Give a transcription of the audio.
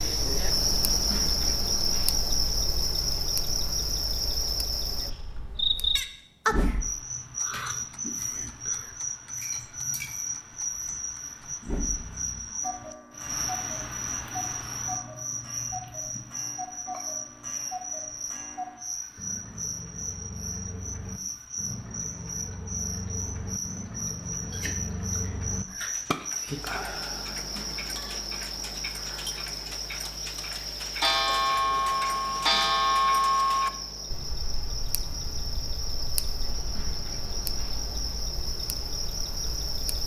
(no speech)